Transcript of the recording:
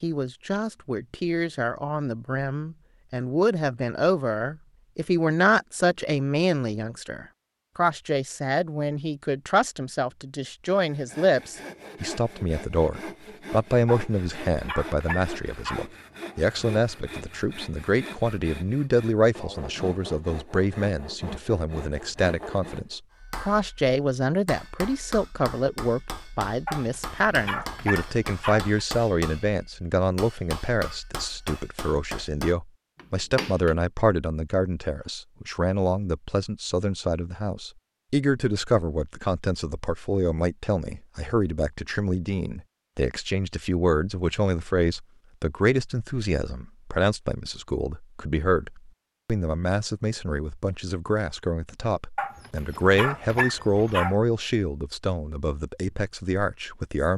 He was just where tears are on the brim and would have been over if he were not such a manly youngster. Crossjay said when he could trust himself to disjoin his lips. He stopped me at the door, not by a motion of his hand, but by the mastery of his look. The excellent aspect of the troops and the great quantity of new deadly rifles on the shoulders of those brave men seemed to fill him with an ecstatic confidence. Crossjay was under that pretty silk coverlet worked by the Miss Pattern. He would have taken 5 years' salary in advance and gone on loafing in Paris, this stupid, ferocious Indio. My stepmother and I parted on the garden terrace, which ran along the pleasant southern side of the house. Eager to discover what the contents of the portfolio might tell me, I hurried back to Trimley Dean. They exchanged a few words, of which only the phrase, "the greatest enthusiasm," pronounced by Mrs. Gould, could be heard. Between them a mass of masonry with bunches of grass growing at the top, and a gray, heavily scrolled armorial shield of stone above the apex of the arch, with the arms